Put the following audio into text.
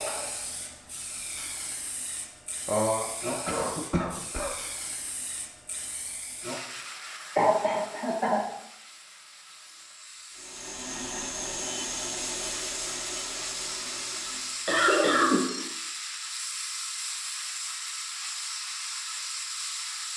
(no speech)